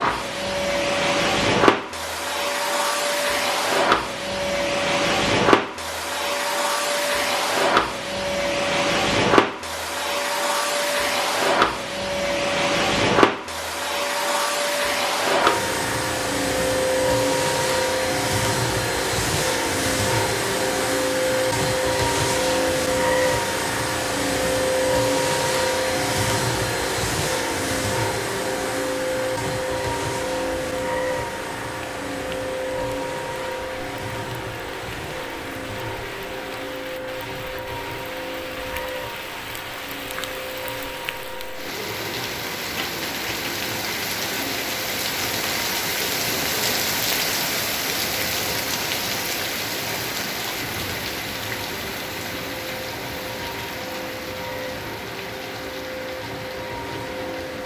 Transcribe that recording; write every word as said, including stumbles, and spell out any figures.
(no speech)